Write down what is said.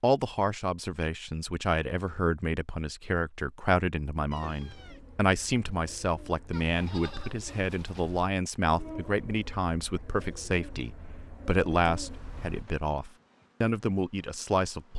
All the harsh observations which I had ever heard made upon his character crowded into my mind, and I seemed to myself like the man who had put his head into the lion's mouth a great many times with perfect safety, but at last had it bit off. None of them will eat a slice of